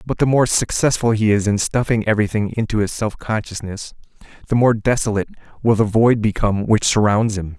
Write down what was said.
But the more successful he is in stuffing everything into his self-consciousness, the more desolate will the void become which surrounds him.